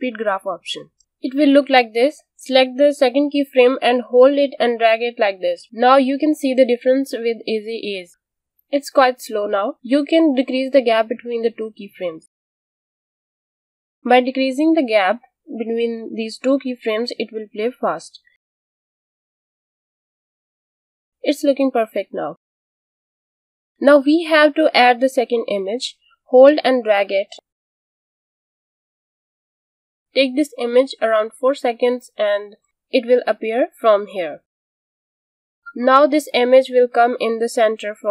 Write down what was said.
split graph option. It will look like this. Select the second keyframe and hold it and drag it like this. Now you can see the difference with easy ease. It's quite slow now. You can decrease the gap between the two keyframes. By decreasing the gap between these two keyframes, it will play fast. It's looking perfect now. Now we have to add the second image. Hold and drag it. Take this image around 4 seconds and it will appear from here. Now this image will come in the center